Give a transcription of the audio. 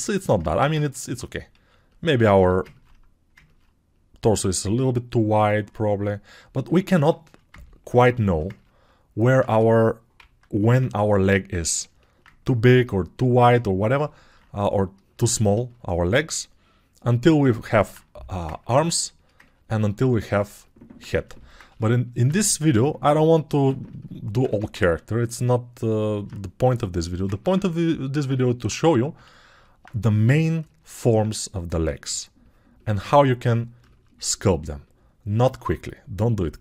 it's not bad. I mean, it's okay. Maybe our torso is a little bit too wide, probably, but we cannot quite know when our leg is too big or too wide or whatever, or too small, our legs, until we have arms and until we have head. But in this video, I don't want to do all character. It's not the point of this video. The point of this video is to show you the main forms of the legs and how you can sculpt them. Not quickly. Don't do it